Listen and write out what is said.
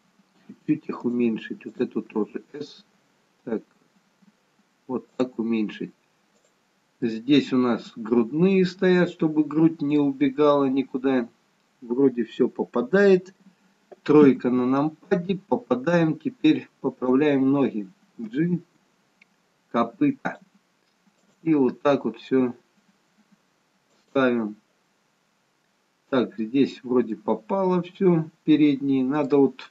чуть-чуть их уменьшить. Вот эту тоже S. Так, вот так уменьшить. Здесь у нас грудные стоят, чтобы грудь не убегала никуда. Вроде все попадает. Тройка на нампаде. Попадаем. Теперь поправляем ноги. G, копыта. И вот так вот все ставим. Так, здесь вроде попало все передние. Надо вот